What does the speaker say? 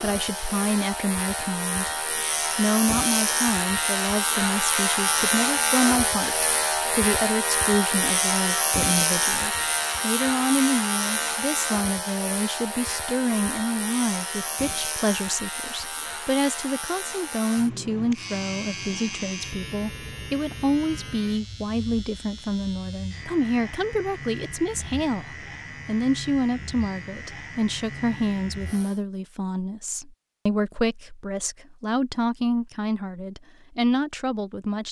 but I should pine after my kind. No, not my kind, for love for my species could never fill my heart, to the utter exclusion of love for individual. Later on in the year, this line of railway should be stirring and alive with rich pleasure seekers. But as to the constant going to and fro of busy tradespeople, it would always be widely different from the northern. "Come here, come directly, it's Miss Hale." And then she went up to Margaret and shook her hands with motherly fondness. They were quick, brisk, loud-talking, kind-hearted, and not troubled with much